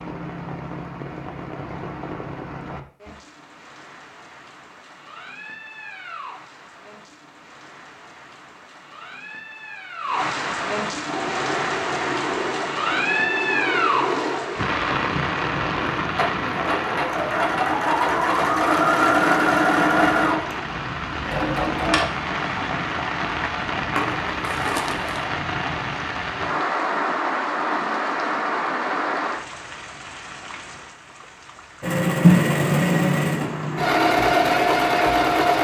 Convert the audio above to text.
(no speech)